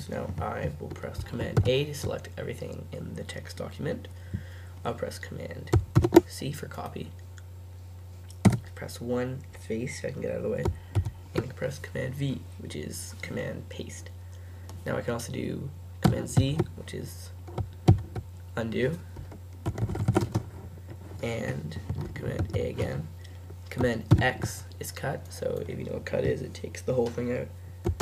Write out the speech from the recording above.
So now I will press Command A to select everything in the text document. I'll press Command C for copy. Press 1 face so I can get out of the way. And press Command V, which is Command Paste. Now I can also do Command Z, which is undo, and Command A again. Command X is cut, so if you know what cut is, it takes the whole thing out.